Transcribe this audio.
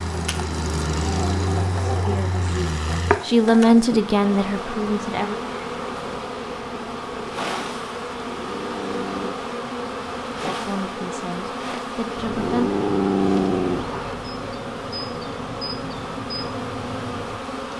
She lamented again that her prudence had ever... That form of consent, that to prevent